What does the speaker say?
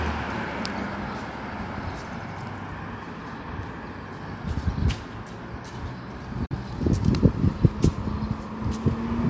(no speech)